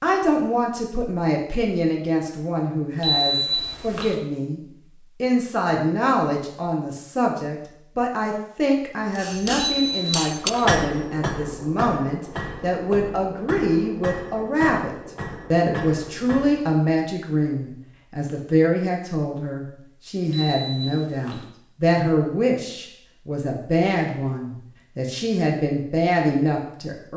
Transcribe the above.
I don't want to put my opinion against one who has, forgive me, inside knowledge on the subject, but I think I have nothing in my garden at this moment that would agree with a rabbit." Then it was truly a magic ring, as the fairy had told her. She had no doubt that her wish was a bad one, that she had been bad enough to